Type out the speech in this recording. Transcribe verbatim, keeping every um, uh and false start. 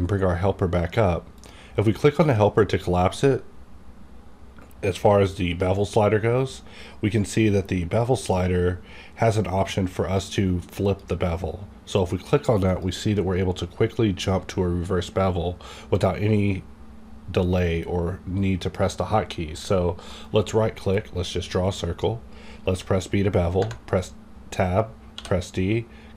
and bring our helper back up. If we click on the helper to collapse it, as far as the bevel slider goes, we can see that the bevel slider has an option for us to flip the bevel. So if we click on that, we see that we're able to quickly jump to a reverse bevel without any delay or need to press the hotkeys. So let's right click, let's just draw a circle, let's press B to bevel, press tab, press D,